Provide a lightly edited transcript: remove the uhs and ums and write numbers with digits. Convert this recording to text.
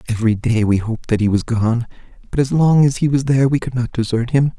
Every day we hoped that he was gone, but as long as he was there we could not desert him.